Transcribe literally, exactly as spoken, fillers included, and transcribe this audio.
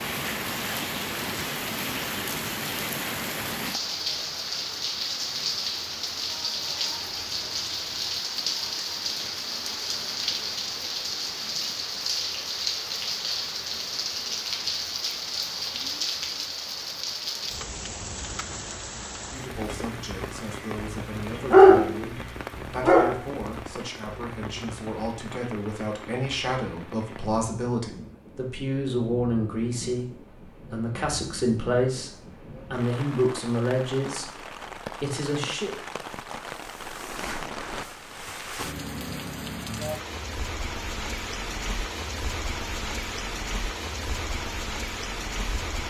Subjects, as those of any other family, but therefore such apprehensions were altogether without any shadow of plausibility. The pews are worn and greasy, and the cassocks in place, and the hymn books on the ledges. It is a ship.